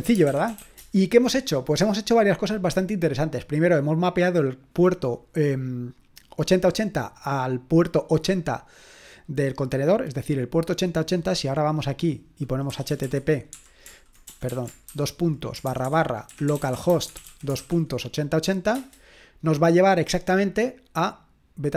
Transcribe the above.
Sencillo, ¿verdad? ¿Y qué hemos hecho? Pues hemos hecho varias cosas bastante interesantes. Primero, hemos mapeado el puerto 8080 al puerto 80 del contenedor, es decir, el puerto 8080, si ahora vamos aquí y ponemos http, //localhost 2.8080, nos va a llevar exactamente a, vete